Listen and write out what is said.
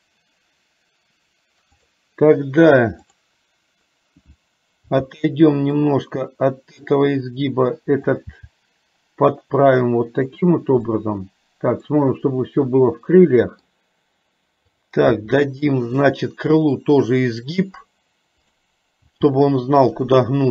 Тогда отойдем немножко от этого изгиба, этот подправим вот таким вот образом. Так, смотрим, чтобы все было в крыльях. Так, дадим, значит, крылу тоже изгиб, чтобы он знал, куда гнуть.